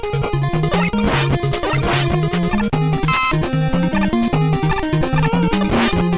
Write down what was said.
(no speech)